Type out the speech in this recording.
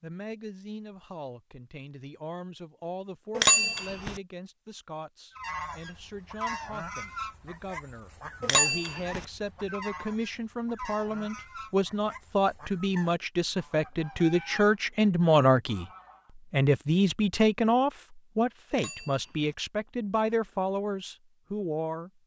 The magazine of Hull contained the arms of all the forces levied against the Scots, and of Sir John Hauthen, the governor, though he had accepted of a commission from the Parliament, was not thought to be much disaffected to the church and monarchy. And if these be taken off, what fate must be expected by their followers, who are,